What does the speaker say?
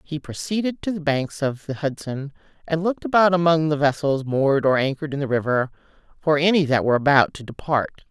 He proceeded to the banks of the Hudson, and looked about among the vessels moored or anchored in the river, for any that were about to depart.